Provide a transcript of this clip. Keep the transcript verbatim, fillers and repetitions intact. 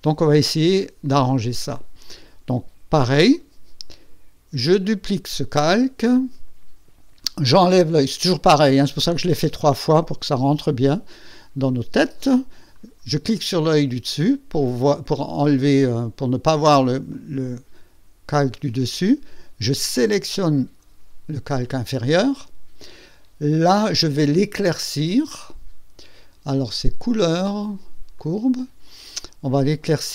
Donc on va essayer d'arranger ça. Donc pareil, je duplique ce calque, j'enlève l'œil, c'est toujours pareil, hein, c'est pour ça que je l'ai fait trois fois pour que ça rentre bien dans nos têtes. Je clique sur l'œil du dessus pour, voir, pour enlever, euh, pour ne pas voir le, le calque du dessus. Je sélectionne le calque inférieur. Là, je vais l'éclaircir. Alors, c'est couleur, courbe. On va l'éclaircir.